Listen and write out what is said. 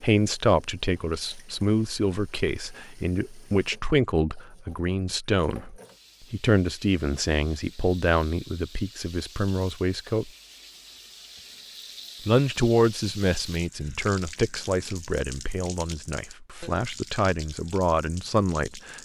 Haynes stopped to take out a smooth silver case in which twinkled a green stone. He turned to Stephen, saying as he pulled down neatly the peaks of his primrose waistcoat, lunged towards his messmates and turned a thick slice of bread impaled on his knife. Flashed the tidings abroad in sunlight